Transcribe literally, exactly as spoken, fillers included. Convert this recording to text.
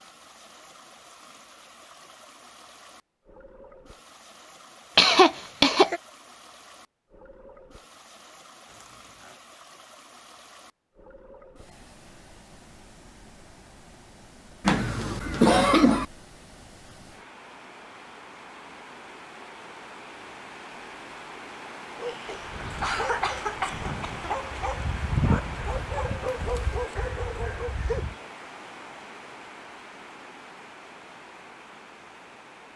(no speech)